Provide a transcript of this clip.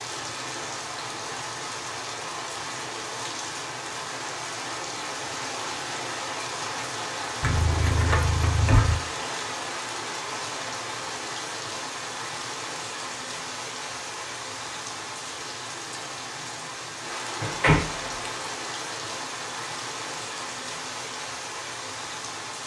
(no speech)